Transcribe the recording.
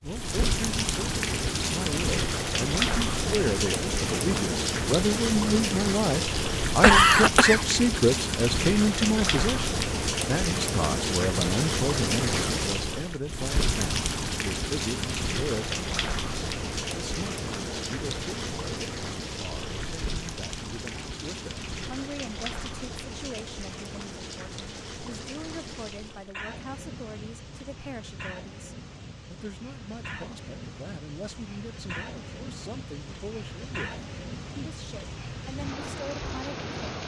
Well, I want to be clear that, rather than lose my life, I have kept such secrets as came into my possession. Manny's thoughts were of an unpleasant nature, was evident by his manner, his physique, his spirit, his smartness. He was persuaded back into the house with them. Hungry and destitute situation of the women's important was duly reported by the workhouse authorities to the parish authorities. But there's not much prospect of that unless we can get some dollars or something to pull us through with. He was shipped and then bestowed upon it the care